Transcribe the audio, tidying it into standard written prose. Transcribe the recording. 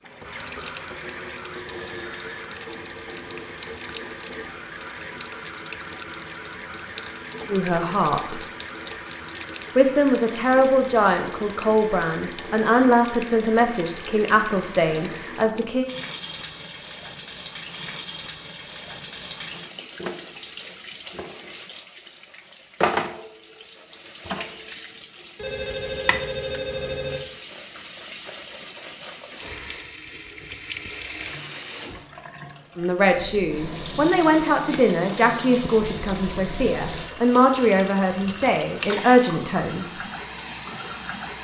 to her heart. With them was a terrible giant called Colbrand, and Anlaf had sent a message to King Athelstane, as the king from the Red Shoes. When they went out to dinner, Jackie escorted cousin Sophia, and Marjorie overheard him saying, in urgent tones,